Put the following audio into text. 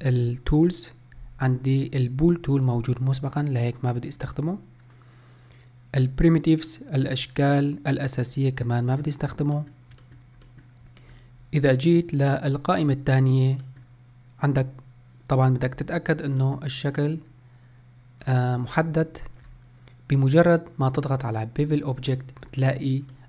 التولز عندي البول تول موجود مسبقا لهيك ما بدي استخدمه. البريميتيفز الاشكال الاساسية كمان ما بدي استخدمه. اذا جيت للقائمة الثانية عندك طبعا بدك تتأكد انه الشكل محدد. بمجرد ما تضغط على بيفل اوبجكت بتلاقي